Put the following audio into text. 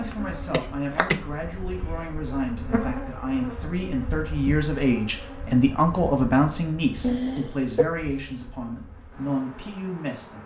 For myself, I am only gradually growing resigned to the fact that I am 3 and 30 years of age and the uncle of a bouncing niece who plays variations upon non più mesta.